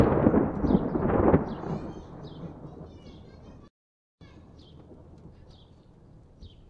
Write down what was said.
(no speech)